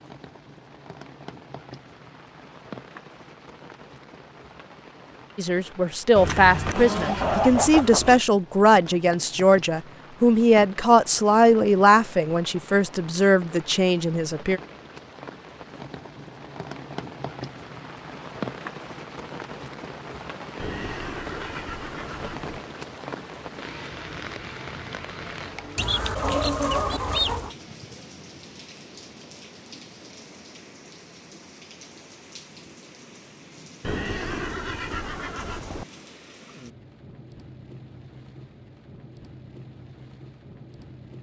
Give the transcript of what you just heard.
Caesars were still fast prisoners. He conceived a special grudge against Georgia, whom he had caught slyly laughing when she first observed the change in his appearance.